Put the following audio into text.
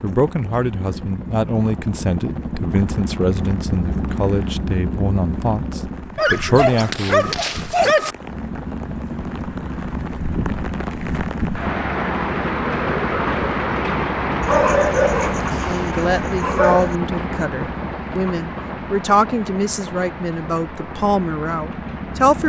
Her broken-hearted husband not only consented to Vincent's residence in the Collège des Bons Enfants, but shortly afterwards gladly crawled into the cutter. Women, we're talking to Mrs. Reitman about the Palmer row. Tell